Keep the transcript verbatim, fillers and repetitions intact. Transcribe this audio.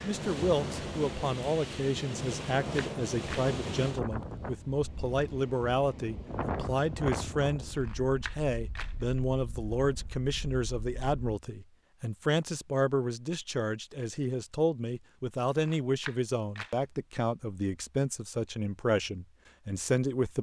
Mister Wilkes, who upon all occasions has acted as a private gentleman with most polite liberality, applied to his friend Sir George Hay, then one of the Lords Commissioners of the Admiralty, and Francis Barber was discharged, as he has told me, without any wish of his own. Fact account of the expense of such an impression, and send it with the